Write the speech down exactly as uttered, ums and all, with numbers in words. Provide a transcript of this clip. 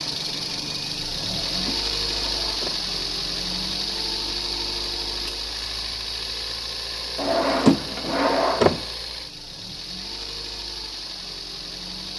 (no speech)